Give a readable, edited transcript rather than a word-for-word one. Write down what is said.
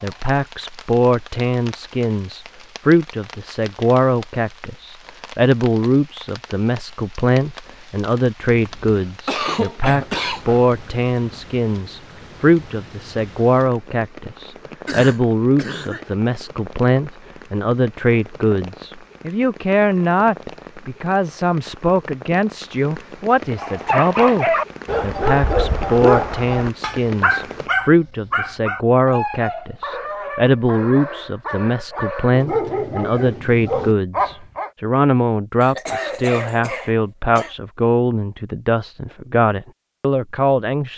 Their packs bore tanned skins, fruit of the saguaro cactus, edible roots of the mescal plant, and other trade goods. Their packs bore tanned skins, fruit of the saguaro cactus, edible roots of the mescal plant, and other trade goods. If you care not, because some spoke against you, what is the trouble? Their packs bore tanned skins, fruit of the saguaro cactus, edible roots of the mescal plant, and other trade goods. Geronimo dropped the still half-filled pouch of gold into the dust and forgot it. Miller called anxiously.